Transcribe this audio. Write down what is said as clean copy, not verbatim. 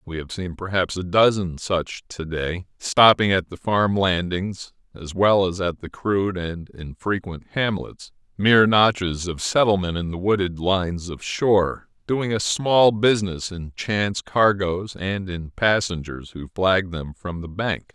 We have seen perhaps a dozen such today, stopping at the farm landings as well as at the crude and infrequent hamlets, mere notches of settlement in the wooded lines of shore, doing a small business in chance cargoes and in passengers who flagged them from the bank.